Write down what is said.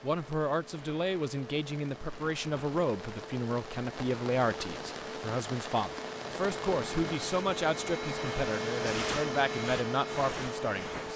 One of her arts of delay was engaging in the preparation of a robe for the funeral canopy of Laertes, her husband's father. The first course, Hugi so much outstripped his competitor that he turned back and met him not far from the starting place.